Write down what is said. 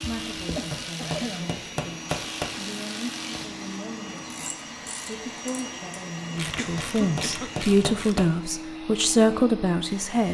Beautiful doves which circled about his head.